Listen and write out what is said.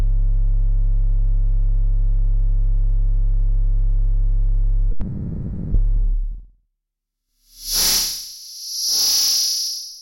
(no speech)